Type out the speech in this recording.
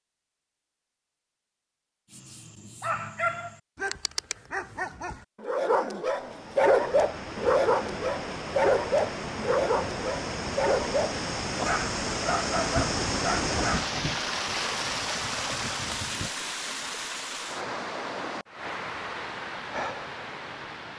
(no speech)